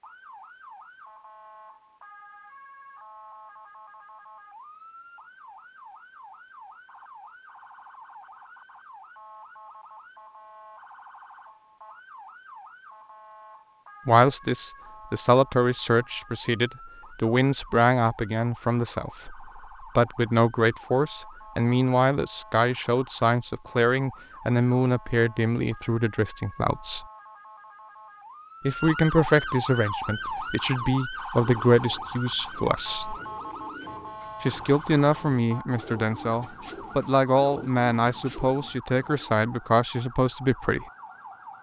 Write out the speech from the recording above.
Whilst this desultory search proceeded, the wind sprang up again from the south, but with no great force, and meanwhile the sky showed signs of clearing and the moon appeared dimly through the drifting clouds. If we can perfect this arrangement, it should be of the greatest use to us. She's guilty enough for me, Mr. Denzel, but like all men I suppose you take her side because she's supposed to be pretty.